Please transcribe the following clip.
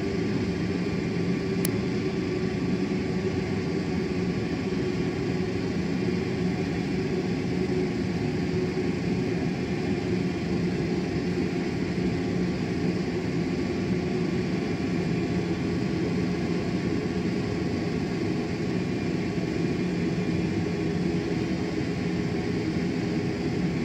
(no speech)